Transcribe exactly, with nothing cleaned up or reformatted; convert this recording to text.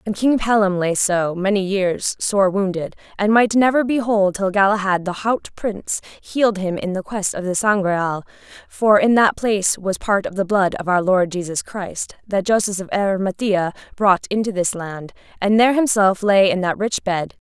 And King Pellam lay so many years, sore wounded, and might never be whole till Galahad the Haut Prince healed him in the quest of the Sangreal, for in that place was part of the blood of our Lord Jesus Christ, that Joseph of Arimathea brought into this land, and there himself lay in that rich bed,